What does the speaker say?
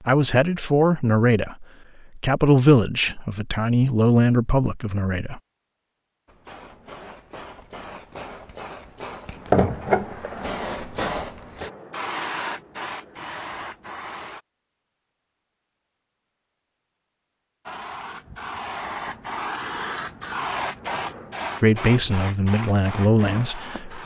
I was headed for Nareda, capital village of the tiny lowland republic of Nareda. Great Basin of the Mid-Atlantic lowlands